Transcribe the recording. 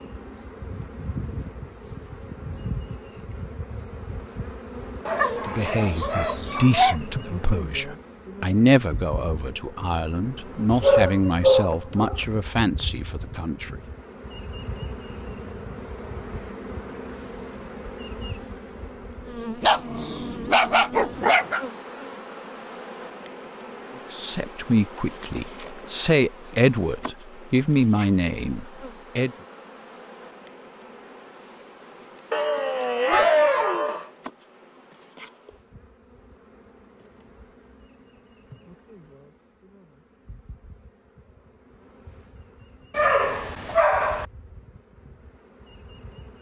Behave with decent composure. I never go over to Ireland, not having myself much of a fancy for the country. Accept me quickly. Say, Edward, give me my name. Edward.